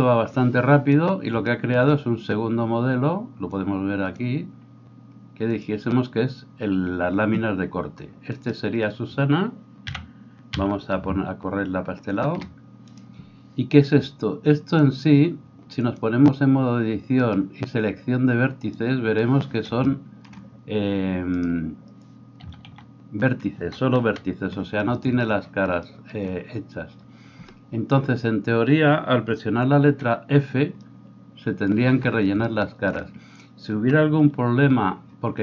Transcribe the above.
va bastante rápido y lo que ha creado es un segundo modelo, lo podemos ver aquí, que dijésemos que es las láminas de corte. Este sería Susana. Vamos a correrla para este lado. ¿Y qué es esto? Esto en sí, si nos ponemos en modo edición y selección de vértices, veremos que son vértices, solo vértices, o sea, no tiene las caras hechas. Entonces, en teoría, al presionar la letra F, se tendrían que rellenar las caras. Si hubiera algún problema, porque